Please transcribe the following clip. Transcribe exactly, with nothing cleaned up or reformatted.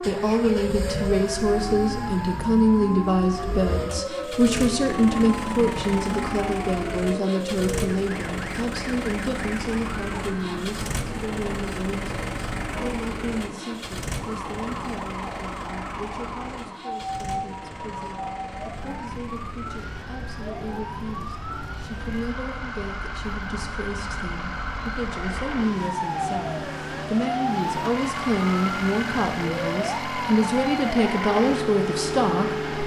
They all related to racehorses and to cunningly devised bets, which were certain to make the fortunes of the clever gamblers on the turf and labor. Absolute indifference on the part of the rulers to the will of the rich. All lacking the secret was the one clever which O'Connor's correspondence presented. The poor deserted creature absolutely refused. She could never forget that she had disgraced him. The creature was so numerous in the South. The man who is always claiming more cotton mills and is ready to take a dollar's worth of stock